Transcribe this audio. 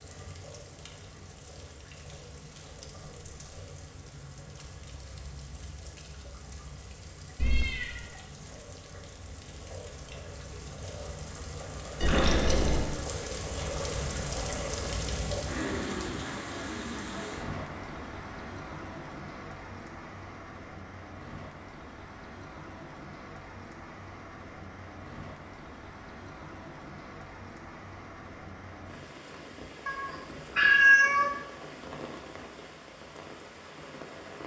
(no speech)